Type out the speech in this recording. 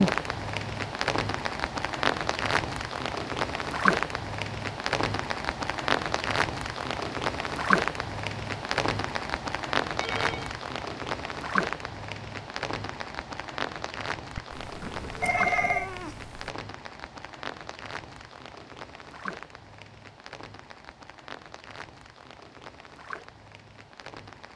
(no speech)